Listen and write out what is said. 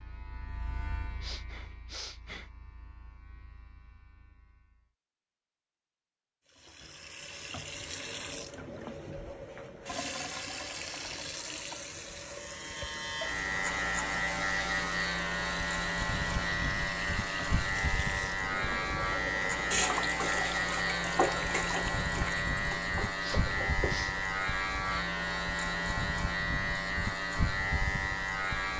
(no speech)